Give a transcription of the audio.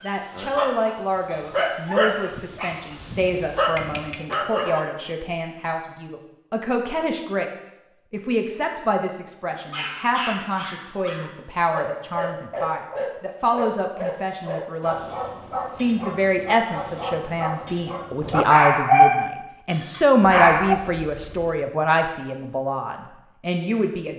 That cello-like Largo with its noiseless suspension stays us for a moment in the courtyard of Chopin's House Beautiful. A coquettish grace, if we accept by this expression the half-unconscious toying with the power that charms and fires, that follows up confession with reluctance, seems the very essence of Chopin's being. With the eyes of midnight. And so might I weave for you a story of what I see in the Ballade, and you would be a